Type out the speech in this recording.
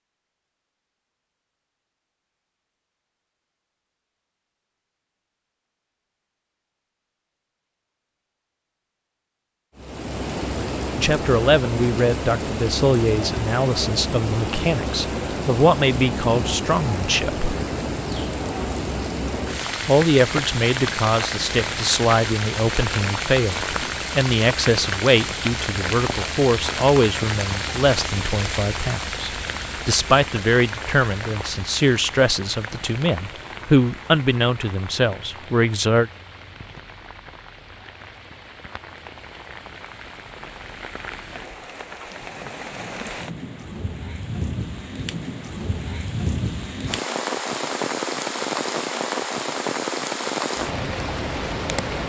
In Chapter 11, we read Dr. Desaillier's analysis of the mechanics of what may be called strongmanship. All the efforts made to cause the stick to slide in the open hand failed, and the excess of weight due to the vertical force always remained less than 25 pounds, despite the very determined and sincere stresses of the two men, who, unbeknown to themselves, were exerting